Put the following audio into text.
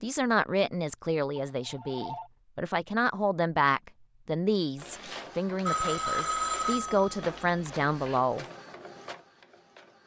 These are not written as clearly as they should be, but if I cannot hold them back, then these, fingering the papers, these go to the friends down below.